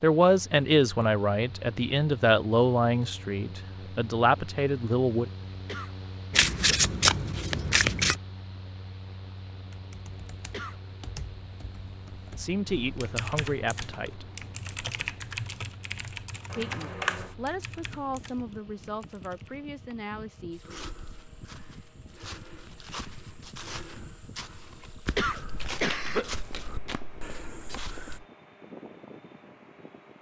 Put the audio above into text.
There was, and is when I write, at the end of that low-lying street, a dilapidated little wood... seemed to eat with a hungry appetite. Peyton, let us recall some of the results of our previous analyses.